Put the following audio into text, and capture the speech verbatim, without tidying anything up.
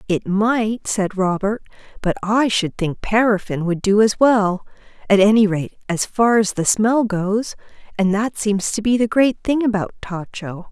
"It might," said Robert, "but I should think paraffin would do as well, at any rate as far as the smell goes, and that seems to be the great thing about tacho."